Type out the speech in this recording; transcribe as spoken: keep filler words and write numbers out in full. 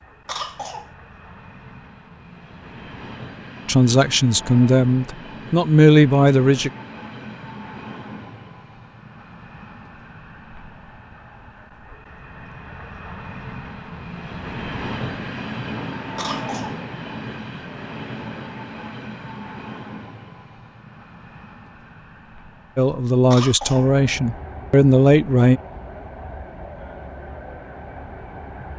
transactions condemned not merely by the rigid of the largest toleration in the late rain